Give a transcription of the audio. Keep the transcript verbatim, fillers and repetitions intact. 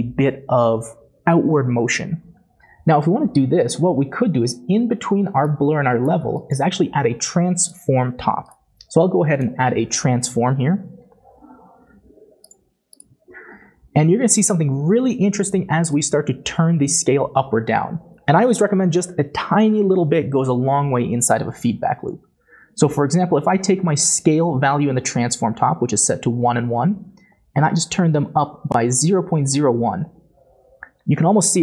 bit of outward motion. Now, if we want to do this, what we could do is in between our blur and our level is actually add a transform top. So I'll go ahead and add a transform here. And you're going to see something really interesting as we start to turn the scale up or down. And I always recommend just a tiny little bit goes a long way inside of a feedback loop. So for example, if I take my scale value in the transform top, which is set to one and one, and I just turn them up by zero point zero one, you can almost see